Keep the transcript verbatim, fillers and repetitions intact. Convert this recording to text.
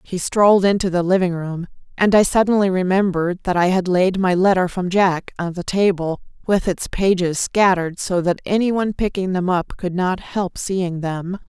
He strolled into the living room, and I suddenly remembered that I had laid my letter from Jack on the table, with its pages scattered so that anyone picking them up could not help seeing them.